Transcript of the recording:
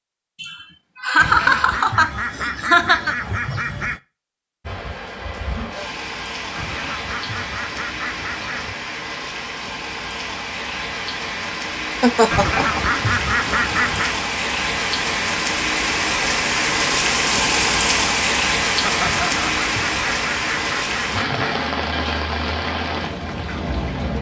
(no speech)